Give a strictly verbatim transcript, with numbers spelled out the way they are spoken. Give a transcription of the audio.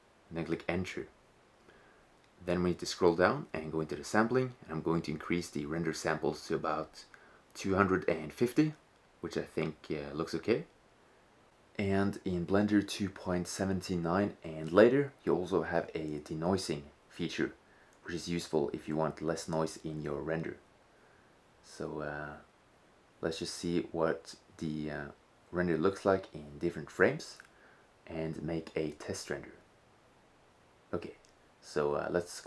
and then click enter. Then we need to scroll down and go into the sampling, and I'm going to increase the render samples to about two hundred fifty, which I think uh, looks okay. And in Blender two point seventy-nine and later, you also have a denoising feature, which is useful if you want less noise in your render. So uh, let's just see what the uh, render looks like in different frames and make a test render. Okay, so uh, let's